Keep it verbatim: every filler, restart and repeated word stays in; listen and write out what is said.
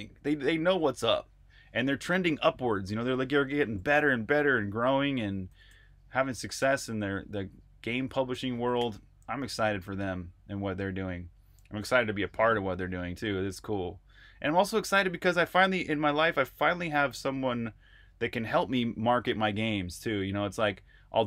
they, they know what's up, and they're trending upwards. You know, they're like, they're getting better and better and growing and having success in their the game publishing world. I'm excited for them and what they're doing. I'm excited to be a part of what they're doing too. It's cool. And I'm also excited because I finally, in my life, I finally have someone that can help me market my games too. You know, it's like,